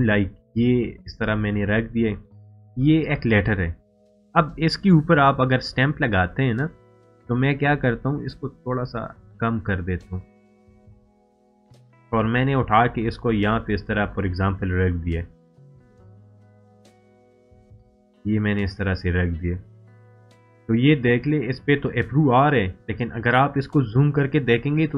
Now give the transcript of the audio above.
Like ये इस तरह मैंने रख दिया, ये एक लेटर है। अब इसके ऊपर आप अगर स्टैंप लगाते हैं ना, तो मैं क्या करता हूँ, इसको थोड़ा सा कम कर देता हूँ और मैंने उठा के इसको यहाँ पे इस तरह फॉर एग्जांपल रख दिया। ये मैंने इस तरह से रख दिया, तो ये देख ले इस पे तो अप्रूव आ रहे हैं, लेकिन अगर आप इसको जूम करके देखेंगे तो